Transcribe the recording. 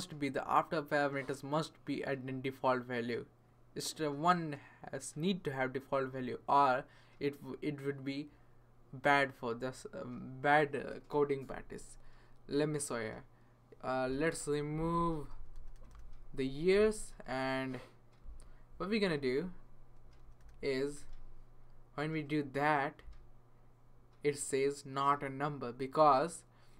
must be the after parameters must be at the default value. One has need to have default value, or it would be bad for this bad coding practice. Let me show you. Let's remove the years, and what we're gonna do is when we do that, it says not a number, because